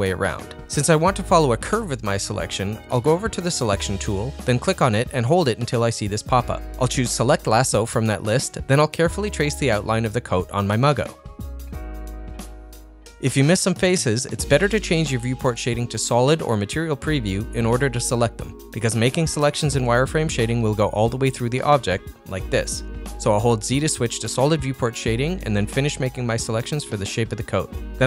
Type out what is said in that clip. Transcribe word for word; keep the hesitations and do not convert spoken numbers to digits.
way around. Since I want to follow a curve with my selection, I'll go over to the selection tool, then click on it and hold it until I see this pop up. I'll choose select lasso from that list, then I'll carefully trace the outline of the coat on my Muggo. If you miss some faces, it's better to change your viewport shading to solid or material preview in order to select them, because making selections in wireframe shading will go all the way through the object, like this. So I'll hold Z to switch to solid viewport shading and then finish making my selections for the shape of the coat. Then